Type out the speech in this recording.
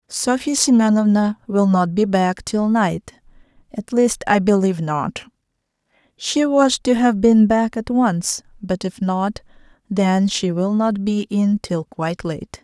Sofia Semyonovna will not be back till night. At least I believe not. She was to have been back at once, but if not, then she will not be in till quite late.